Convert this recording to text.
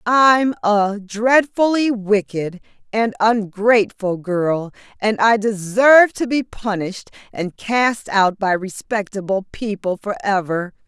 I'm a dreadfully wicked and ungrateful girl, and I deserve to be punished and cast out by respectable people forever.